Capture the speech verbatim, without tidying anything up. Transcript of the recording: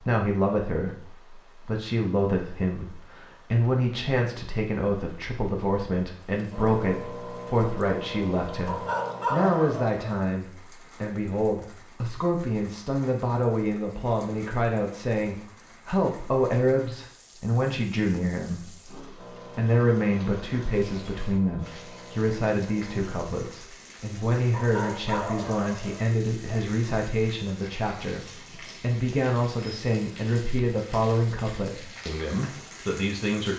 Now he loveth her, but she loatheth him; and when he chanced to take an oath of triple divorcement, and broke it, forthright she left him. Now was thy time. And behold, a scorpion stung the Badawi in the palm, and he cried out, saying, "Help, O Arabs!" And when she drew near him, and there remained but two paces between them, he recited these two couplets. And when he heard her chant these lines, he ended his recitation of the chapter, and began also to sing, and repeated the following couplet: Know then that these things are